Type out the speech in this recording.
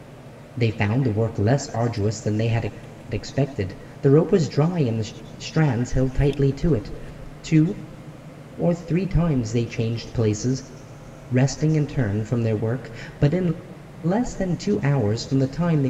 They found the work less arduous than they had expected. The rope was dry and the strands held tightly to it. 2 or 3 times they changed places, resting in turn from their work, but in less than 2 hours from the time they